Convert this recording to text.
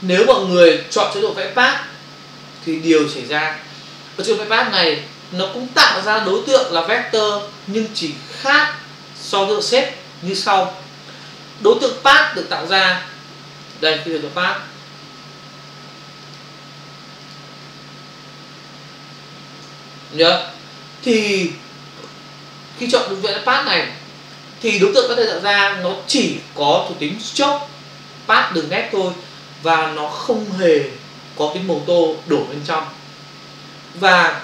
Nếu mọi người chọn chế độ vẽ path thì điều xảy ra ở chế độ vẽ path này nó cũng tạo ra đối tượng là vector nhưng chỉ khác so với shape như sau. Đối tượng path được tạo ra đây, khi đối tượng path nhớ thì khi chọn đối tượng path này thì đối tượng có thể tạo ra nó chỉ có thuộc tính stroke path đường nét thôi và nó không hề có cái màu tô đổ bên trong. Và